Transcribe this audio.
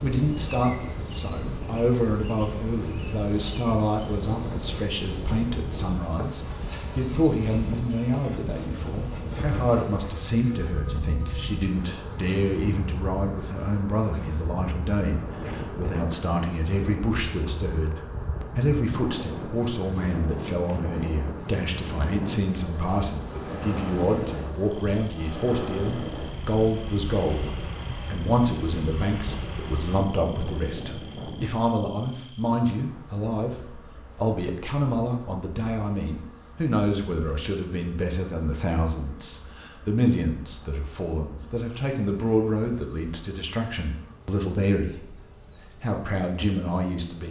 We didn't start so. Over and above all those, Starlight was up as fresh as paint at sunrise. You'd thought he hadn't ridden any hour the day before. How hard it must have seemed to her to think she didn't dare even to ride with her own brother in the light of day, without starting at every bush that stirred. At every footstep, horse or man, that fell on her ear. Dashed if I ain't seen some parsons that give you odds and walk round to his horse dealing. Gold was gold, and once it was in the banks, it was lumped up with the rest. If I'm alive, mind you, alive, I'll be at Cunnamulla on the day I mean. Who knows whether I should have been better than the thousands, the millions that have fallen, that have taken the broad road that leads to destruction. Little Dairy. How proud Jim and I used to be